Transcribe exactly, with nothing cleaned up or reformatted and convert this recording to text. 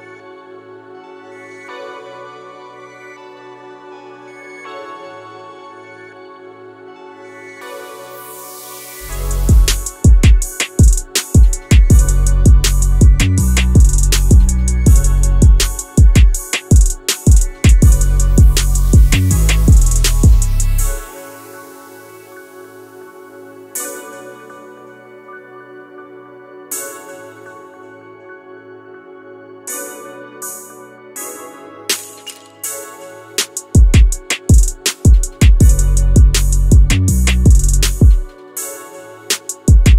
(no speech)